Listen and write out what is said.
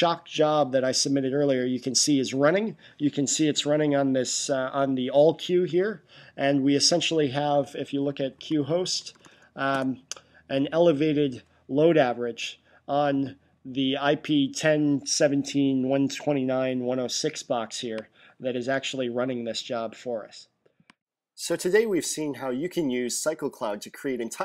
shock job that I submitted earlier, you can see is running. You can see it's running on this on the all queue here, and we essentially have, if you look at queue host, an elevated load average on the IP 10.17.129.106 box here that is actually running this job for us. So today we've seen how you can use CycleCloud to create entire